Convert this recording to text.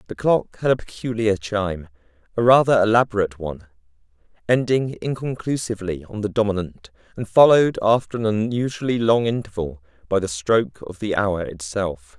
The clock had a peculiar chime, a rather elaborate one, ending inconclusively on the dominant, and followed after an unusually long interval by the stroke of the hour itself.